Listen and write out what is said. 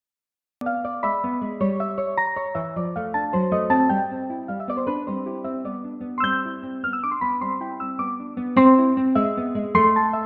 (no speech)